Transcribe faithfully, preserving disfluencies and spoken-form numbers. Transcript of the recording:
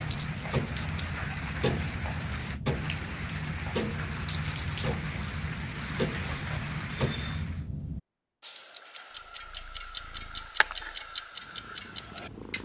(no speech)